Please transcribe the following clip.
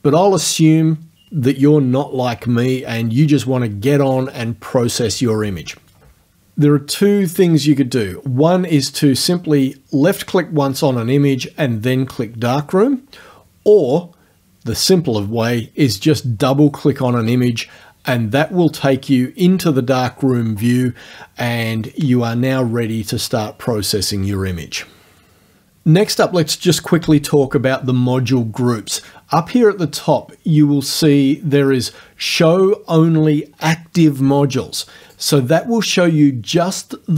but I'll assume that you're not like me and you just want to get on and process your image. There are two things you could do. One is to simply left click once on an image and then click Darkroom, or the simpler way is just double click on an image and that will take you into the Darkroom view and you are now ready to start processing your image. Next up, let's just quickly talk about the module groups. Up here at the top, you will see there is show only active modules. So that will show you just